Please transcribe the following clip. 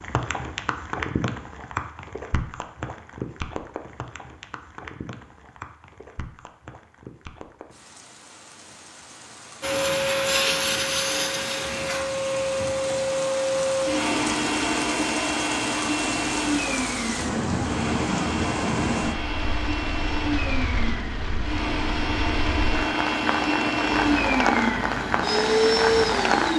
(no speech)